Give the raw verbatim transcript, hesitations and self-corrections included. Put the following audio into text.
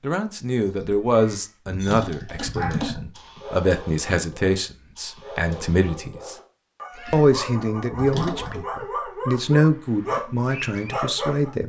Durrance knew that there was another explanation of Ethne's hesitations and timidities. Always hinting that we are rich people, and it's no good my trying to persuade them.